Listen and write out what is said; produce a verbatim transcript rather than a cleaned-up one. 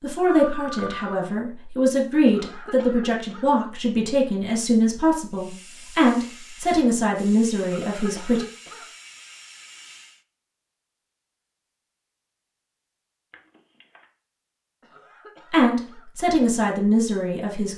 Before they parted, however, it was agreed that the projected walk should be taken as soon as possible, and, setting aside the misery of his pretty and, setting aside the misery of his